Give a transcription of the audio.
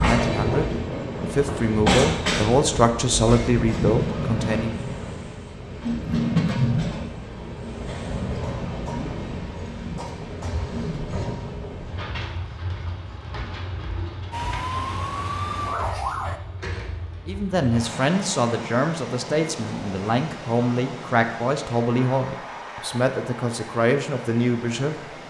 1900, the fifth removal, the whole structure solidly rebuilt, containing Even then, his friends saw the germs of the statesman in the lank, homely, crack-voiced Hobbly Hall. Smith at the consecration of the new bishop